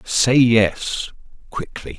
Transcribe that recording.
Say yes, quickly.